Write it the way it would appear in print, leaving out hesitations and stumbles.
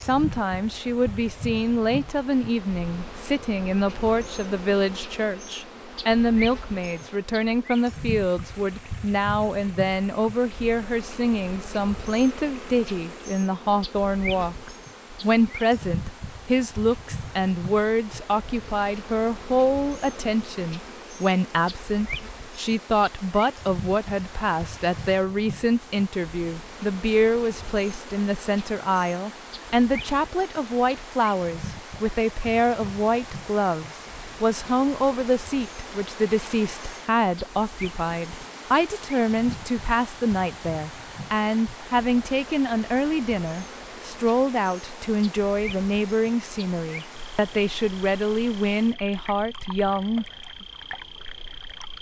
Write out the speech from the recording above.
Sometimes she would be seen late of an evening, sitting in the porch of the village church, and the milkmaids returning from the fields would now and then overhear her singing some plaintive ditty in the hawthorn walk. When present, his looks and words occupied her whole attention; when absent, she thought but of what had passed at their recent interview. The bier was placed in the center aisle, and the chaplet of white flowers, with a pair of white gloves, was hung over the seat which the deceased had occupied. I determined to pass the night there, and, having taken an early dinner, strolled out to enjoy the neighboring scenery, that they should readily win a heart young